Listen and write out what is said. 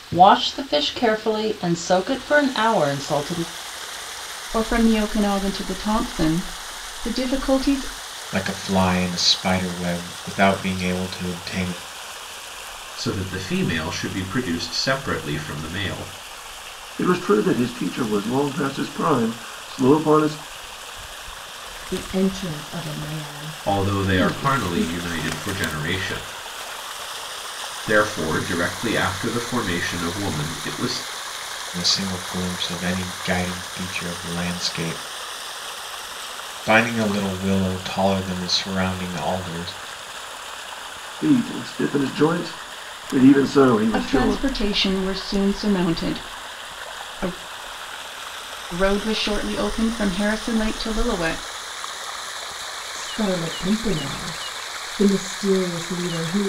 Wash the fish carefully and soak it for an hour in salted water. Or from the Okanagan to the Thompson, the difficulties like a fly in a spider web without being able to obtain it. So that the female should be produced separately from the male. It was true that his teacher was long past his prime, slow upon his the entrance of a man, although they are carnally united for generation. Therefore, directly after the formation of woman, it was a single glimpse of any guiding feature of the landscape. Finding a little willow taller than the surrounding alders, feet and stiff in his joints, but even so, he was short. Transportation were soon surmounted. A road was shortly opened from Harrison Lake to Lillooet. Scarlet Pimpernel, the mysterious leader who